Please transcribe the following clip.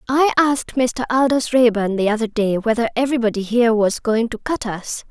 I asked Mr. Aldous Raeburn the other day whether everybody here was going to cut us.